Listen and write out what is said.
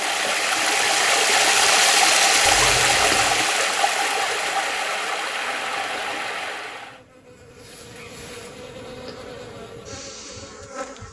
(no speech)